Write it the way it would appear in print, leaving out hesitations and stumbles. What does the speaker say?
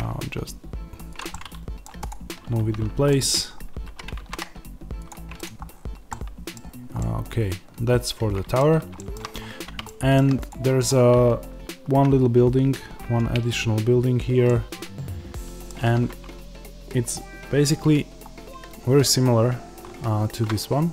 I'll just move it in place. Okay, that's for the tower. And there's one additional building here, and it's basically very similar to this one.